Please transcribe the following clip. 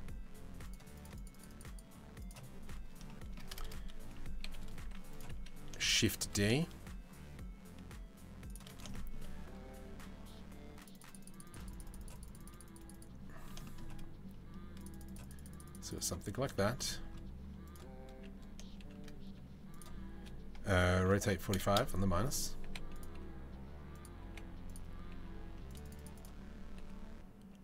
Shift D. So something like that. Rotate 45 on the minus.